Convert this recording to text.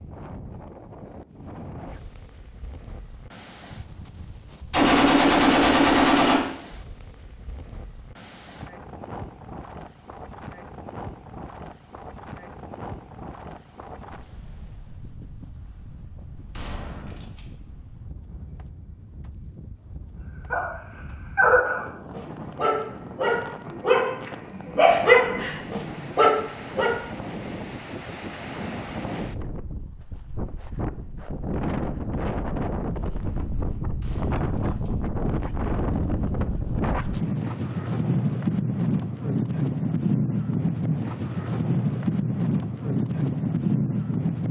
(no speech)